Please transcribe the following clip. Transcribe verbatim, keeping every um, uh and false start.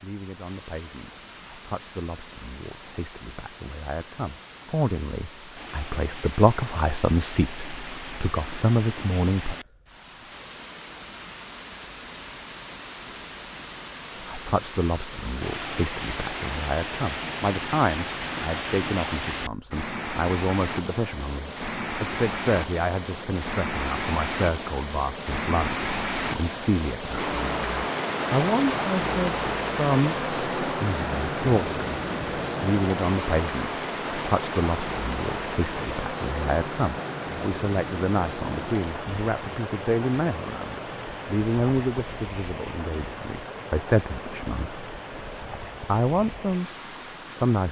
leaving it on the pavement, touched the lobster and walked hastily back the way I had come. Accordingly, I placed the block of ice on the seat, took off some of its morning post. I touched the lobster and walked hastily back the way I had come. By the time I had shaken off Missus Thompson, I was almost at the fisherman's. At six thirty, I had just finished dressing after my third cold bath since lunch, and Celia turned to me. I want I said some talk, leaving it on the pavement, touched the lobster and walked hastily back the way I had come. We selected a nice one between us, and he wrapped a piece of Daily Mail around it, leaving only the whiskers visible and waved to me. I said to the fisherman, I want some, some nice